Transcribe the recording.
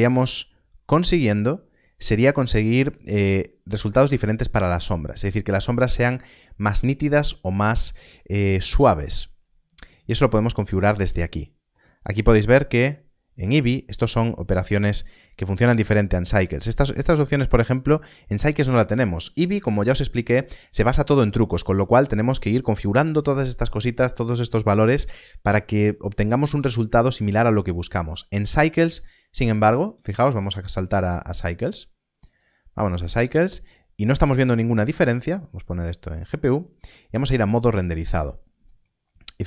estaríamos consiguiendo sería conseguir resultados diferentes para las sombras, es decir, que las sombras sean más nítidas o más suaves. Y eso lo podemos configurar desde aquí. Aquí podéis ver que en Eevee estos son operaciones que funcionan diferente en Cycles. Estas opciones, por ejemplo, en Cycles no la tenemos. Eevee, como ya os expliqué, se basa todo en trucos, con lo cual tenemos que ir configurando todas estas cositas, todos estos valores, para que obtengamos un resultado similar a lo que buscamos. En Cycles, sin embargo, fijaos, vamos a saltar a Cycles. Vámonos a Cycles y no estamos viendo ninguna diferencia. Vamos a poner esto en GPU y vamos a ir a modo renderizado. Y